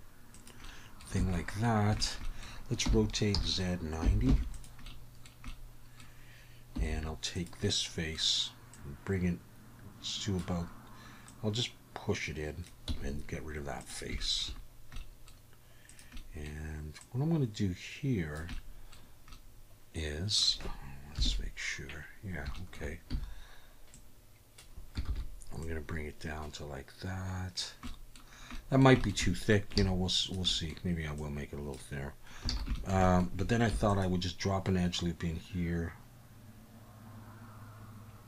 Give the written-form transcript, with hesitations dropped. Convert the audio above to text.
thing like that. Let's rotate Z 90. And I'll take this face and bring it to about, I'll just push it in and get rid of that face. And what I'm going to do here is, let's make sure, yeah, okay. I'm going to bring it down to like that. That might be too thick, you know, we'll see. Maybe I will make it a little thinner. But then I thought I would just drop an edge loop in here.